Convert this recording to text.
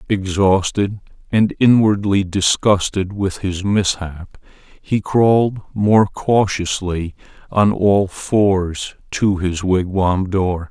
Exhausted and inwardly disgusted with his mishap, he crawled more cautiously on all fours to his wigwam door.